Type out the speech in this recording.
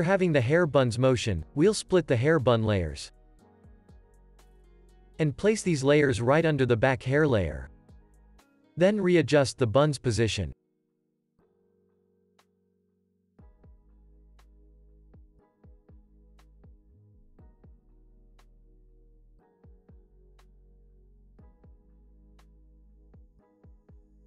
having the hair buns motion, we'll split the hair bun layers and place these layers right under the back hair layer. Then readjust the bun's position.